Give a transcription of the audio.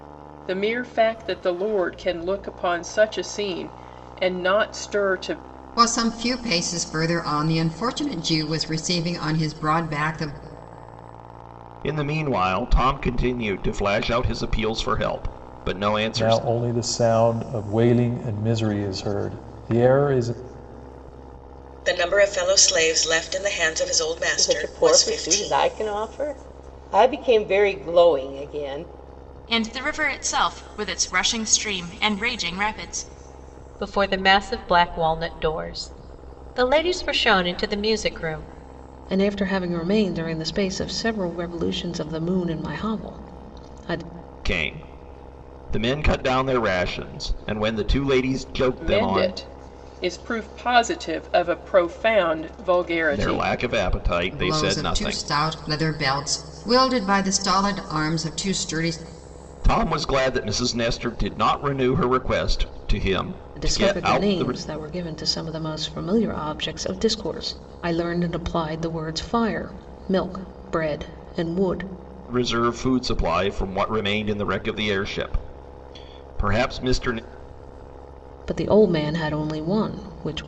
The mere fact that the Lord can look upon such a scene and not stir to... While some few paces further on, the unfortunate Jew was receiving on his broad back the... In the meanwhile, Tom continued to flash out his appeals for help, but no answers. Now only the sound of wailing and misery is heard. The error is... The number of fellow slaves left in the hands of his old master was 15. As I can offer. I became very glowing again. And the river itself, with its rushing stream and raging rapids. Before the massive black walnut doors, the ladies were shown into the music room. And after having remained during the space of several revolutions of the moon in my hovel, came. The men cut down their rations, and when the two ladies joked them on... it is proof positive of a profound vulgarity. Their lack of appetite, they said nothing. Two stout leather belts, wielded by the stolid arms of two sturdy... Tom was glad that Mrs. Nestor did not renew her request to him. Discovered the names that were given to some of the most familiar objects of discourse. I learned and applied the words fire, milk, bread, and wood. Reserve food supply from what remained in the wreck of the airship. Perhaps But the old man had only one, which...